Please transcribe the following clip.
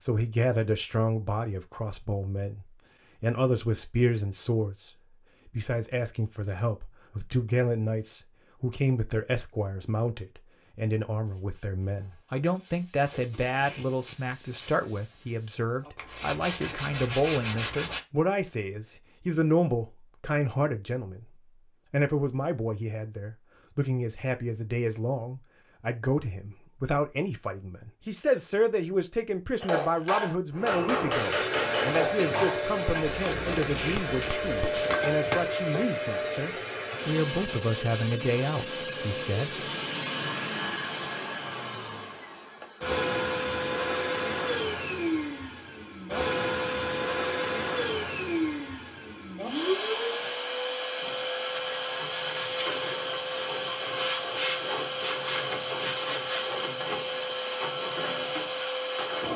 So he gathered a strong body of crossbow men, and others with spears and swords, besides asking for the help of 2 gallant knights who came with their esquires mounted and in armor with their men. "I don't think that's a bad little smack to start with," he observed. "I like your kind of bowling, mister." "What I say is, he's a noble, kind-hearted gentleman, and if it was my boy he had there, looking as happy as the day is long, I'd go to him without any fighting men." "He says, sir, that he was taken prisoner by Robin Hood's men a week ago, and that he has just come from the camp under the greenwood tree, and has brought you news, sir." "We are both of us having a day out," he said.